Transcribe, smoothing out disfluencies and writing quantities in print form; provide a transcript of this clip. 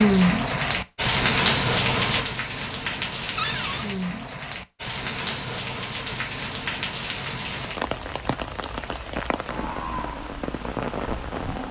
(no speech)